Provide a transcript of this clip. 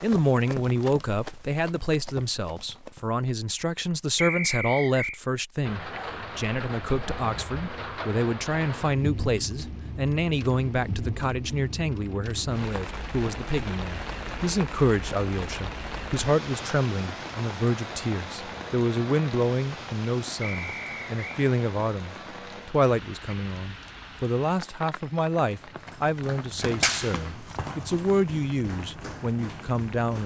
In the morning, when he woke up, they had the place to themselves, for on his instructions the servants had all left first thing, Janet and the cook to Oxford, where they would try and find new places, and Nanny going back to the cottage near Tangley where her son lived, who was the pigman there. This encouraged Alyosha, whose heart was trembling on the verge of tears. There was a wind blowing and no sun, and a feeling of autumn. Twilight was coming on. For the last half of my life I've learned to say "sir." It's a word you use when you come down